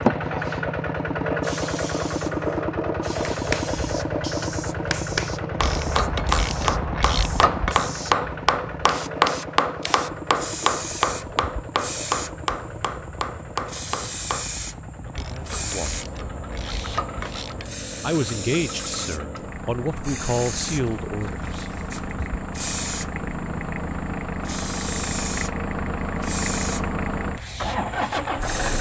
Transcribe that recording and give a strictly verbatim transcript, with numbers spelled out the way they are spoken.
What? I was engaged, sir, on what we call sealed orders.